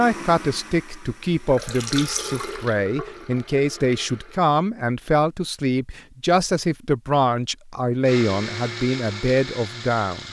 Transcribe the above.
I cut a stick to keep off the beasts of prey in case they should come, and fell to sleep just as if the branch I lay on had been a bed of down.